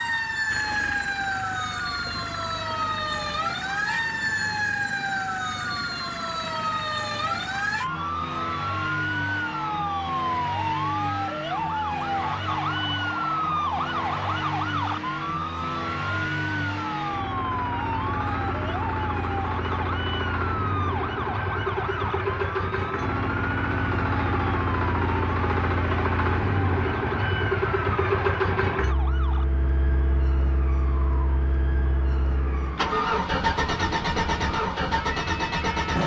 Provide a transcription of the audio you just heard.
(no speech)